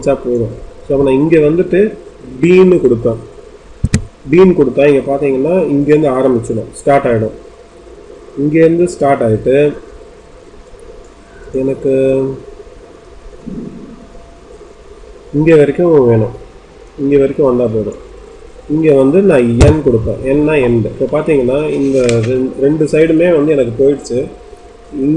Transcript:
போதும். ஸோ அப்போ நான் இங்கே வந்துட்டு பீன்னு கொடுப்பேன். பீன் கொடுத்தா இங்கே பார்த்தீங்கன்னா இங்கேருந்து ஆரம்பிச்சிடும், ஸ்டார்ட் ஆகிடும். இங்கேருந்து ஸ்டார்ட் ஆகிட்டு எனக்கு இங்கே வரைக்கும் வேணும். இங்கே வரைக்கும் வந்தால் போதும். இங்கே வந்து நான் என் கொடுப்பேன். என்னா எண்டு. இப்போ பார்த்தீங்கன்னா இந்த ரெண்டு சைடுமே வந்து எனக்கு போயிடுச்சு.